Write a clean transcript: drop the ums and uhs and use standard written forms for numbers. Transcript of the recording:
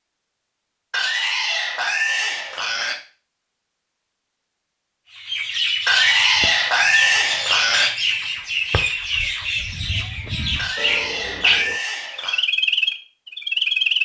(no speech)